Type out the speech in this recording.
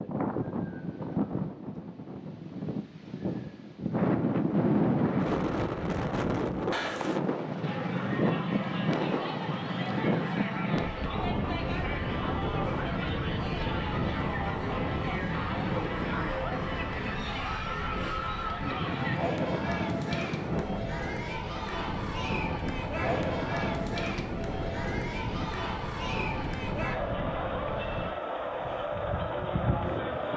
(no speech)